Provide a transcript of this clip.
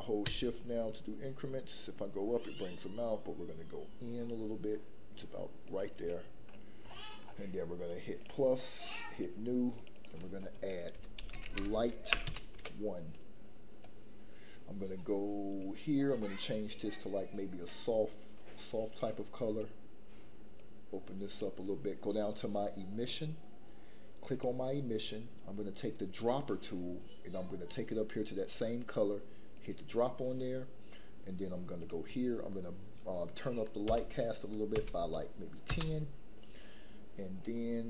hold shift now to do increments. If I go up, it brings them out, but we're going to go in a little bit. It's about right there. And then we're going to hit plus, hit new, and we're going to add light 1. I'm going to go here. I'm going to change this to like maybe a soft type of color. Open this up a little bit. Go down to my emission. Click on my emission. I'm going to take the dropper tool and I'm going to take it up here to that same color. Hit the drop on there, and then I'm going to go here. I'm going to turn up the light cast a little bit by like maybe 10, and then